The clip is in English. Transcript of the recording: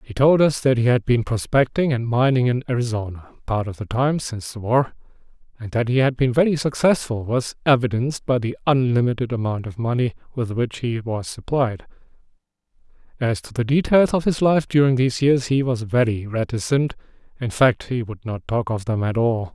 He told us that he had been prospecting and mining in Arizona part of the time since the war, and that he had been very successful was evidenced by the unlimited amount of money with which he was supplied. As to the details of his life during these years, he was very reticent. In fact, he would not talk of them at all.